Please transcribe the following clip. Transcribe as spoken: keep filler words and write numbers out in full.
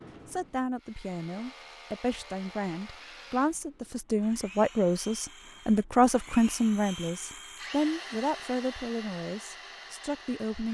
sat down at the piano, a Bechstein grand, glanced at the festoons of white roses and the cross of crimson ramblers, then, without further preliminaries, struck the opening